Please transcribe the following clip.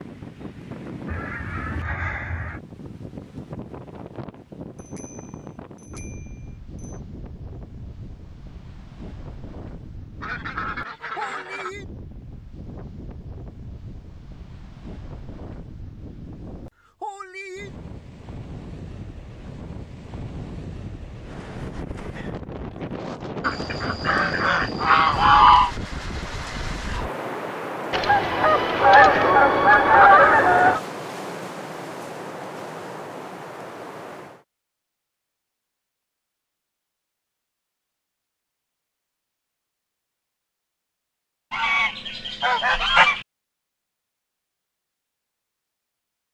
(no speech)